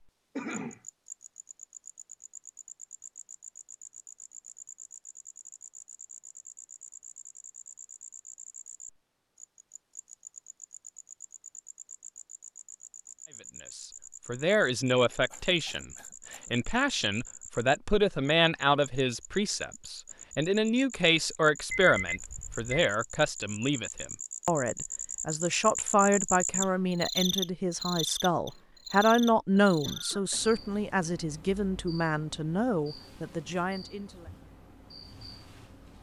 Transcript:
For there is no affectation. In passion, for that putteth a man out of his precepts. And in a new case or experiment, for there custom leaveth him. Horrid, as the shot fired by Caramina entered his high skull, had I not known, so certainly as it is given to man to know, that the giant intellect...